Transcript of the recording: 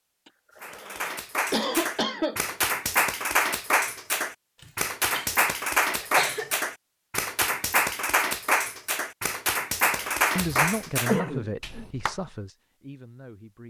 Does not get enough of it. He suffers, even though he breathes.